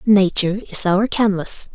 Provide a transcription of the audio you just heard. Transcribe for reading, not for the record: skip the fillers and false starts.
Nature is our canvas.